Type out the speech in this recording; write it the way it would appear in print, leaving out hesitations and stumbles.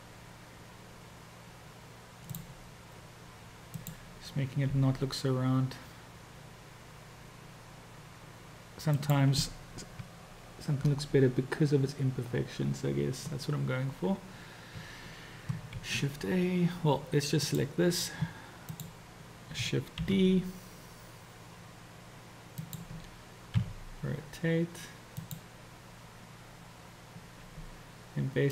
Just making it not look so round. Sometimes something looks better because of its imperfections. I guess that's what I'm going for. Shift A, well, let's just select this. Shift D, rotate, and basically